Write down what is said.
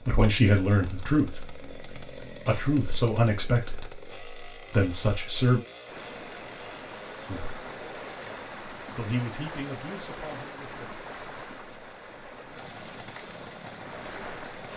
But when she had learned the truth, a truth so unexpected, then such service, though he was heaping abuse upon her with